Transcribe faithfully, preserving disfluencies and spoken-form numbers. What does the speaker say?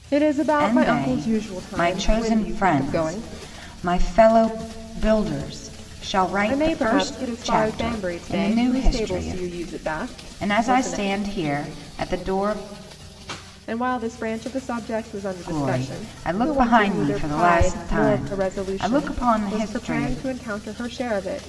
It is about and my they, uncle's usual time. My chosen friends, going. my fellow builders, shall write the first chapter in the new history of you use it back. And as I stand here at the door And while this branch of the subject was under glory, discussion, I look behind me for the last time. I look upon the history preparing to encounter her share of it